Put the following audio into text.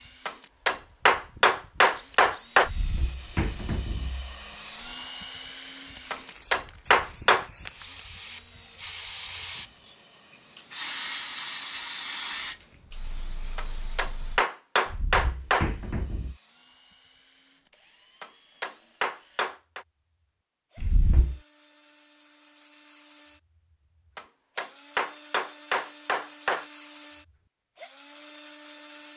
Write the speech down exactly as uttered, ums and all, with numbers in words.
(no speech)